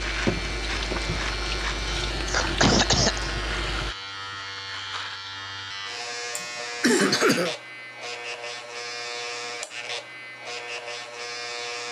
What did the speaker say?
(no speech)